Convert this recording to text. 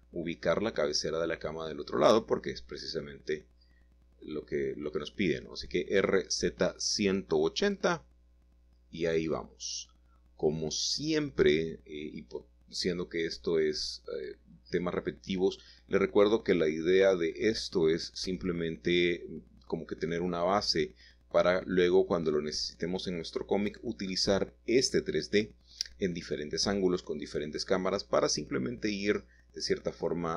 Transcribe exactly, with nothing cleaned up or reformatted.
ubicar la cabecera de la cama del otro lado, porque es precisamente lo que, lo que nos piden, ¿no? Así que R Z ciento ochenta y ahí vamos. Como siempre, eh, y siendo que esto es eh, temas repetitivos, les recuerdo que la idea de esto es simplemente como que tener una base para luego, cuando lo necesitemos en nuestro cómic, utilizar este tres D en diferentes ángulos con diferentes cámaras para simplemente ir de cierta forma